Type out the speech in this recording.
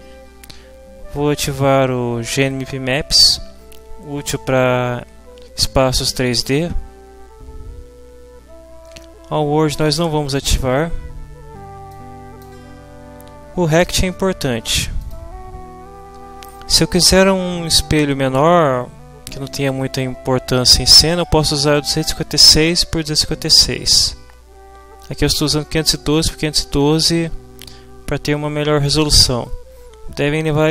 Vou ativar o GNMP Maps, útil para espaços 3D. All World nós não vamos ativar. O Rect é importante. Se eu quiser um espelho menor, que não tenha muita importância em cena, eu posso usar 256 por 256. Aqui eu estou usando 512 por 512 para ter uma melhor resolução. Devem levar